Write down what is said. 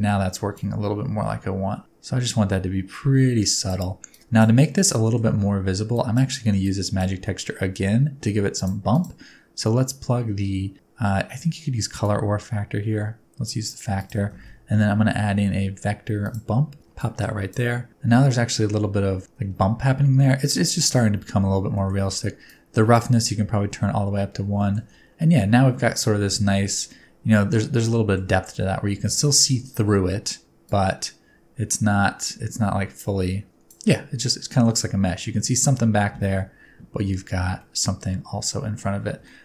Now that's working a little bit more like I want. So I just want that to be pretty subtle. Now to make this a little bit more visible, I'm actually going to use this magic texture again to give it some bump. So let's plug the, I think you could use color or factor here. Let's use the factor. And then I'm going to add in a vector bump, pop that right there. And now there's actually a little bit of like bump happening there. It's just starting to become a little bit more realistic. The roughness, you can probably turn all the way up to 1. And yeah, now we've got sort of this nice, you know, there's a little bit of depth to that where you can still see through it, but it's not like fully, yeah, it kind of looks like a mesh. You can see something back there, but you've got something also in front of it.